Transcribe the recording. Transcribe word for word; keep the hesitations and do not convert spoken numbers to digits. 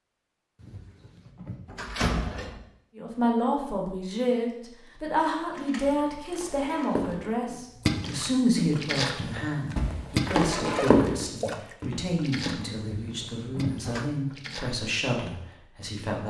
Of my lawful Brigitte, that I hardly dared kiss the hem of her dress. As soon as he had clasped her hand, he pressed it vigorously, retaining it until they reached the room, and Zerlin pressed a shudder as he felt that